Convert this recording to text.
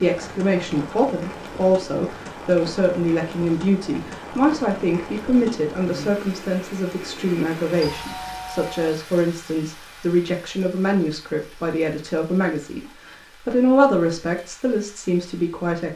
The exclamation for them, also, though certainly lacking in beauty, might, I think, be permitted under circumstances of extreme aggravation, such as, for instance, the rejection of a manuscript by the editor of a magazine, but in all other respects the list seems to be quite accurate.